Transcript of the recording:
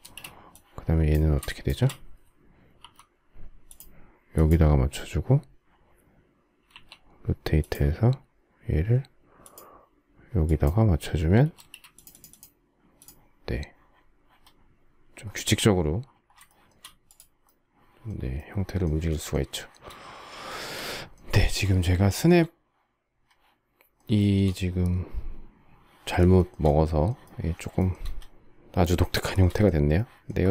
그 다음에 얘는 어떻게 되죠? 여기다가 맞춰주고 로테이트해서 얘를 여기다가 맞춰주면 네, 좀 규칙적으로 네, 형태를 움직일 수가 있죠. 네, 지금 제가 스냅이 지금 잘못 먹어서 조금 아주 독특한 형태가 됐네요. 네,